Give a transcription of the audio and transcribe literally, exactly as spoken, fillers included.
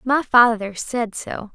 My father said so.